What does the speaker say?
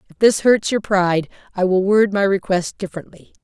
If this hurts your pride, I will word my request differently.